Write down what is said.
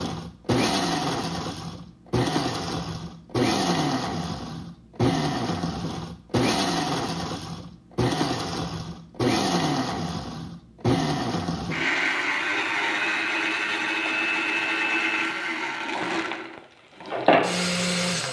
(no speech)